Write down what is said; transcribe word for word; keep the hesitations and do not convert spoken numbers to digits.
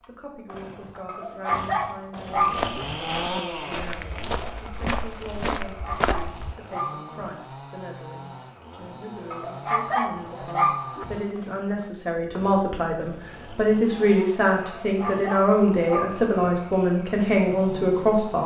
The copy group was started around the time when Jews were married. The central role against the Jews, the faith of Christ, the Netherlands. Visitors are so common in the past that it is unnecessary to multiply them, but it is really sad to think that in our own day a civilized woman can hang onto a crossbar.